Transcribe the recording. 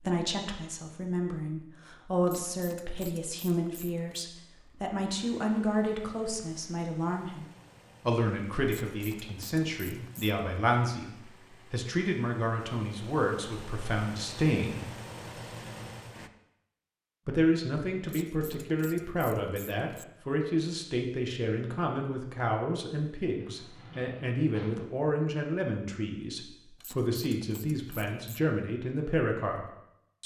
Then I checked myself, remembering, absurd, piteous human fears, that my too unguarded closeness might alarm him. A learned critic of the 18th century, the Abbé Lanzi, has treated Margaritoni's works with profound disdain. But there is nothing to be particularly proud of in that, for it is a state they share in common with cows and pigs, and even with orange and lemon trees, for the seeds of these plants germinate in the pericarp.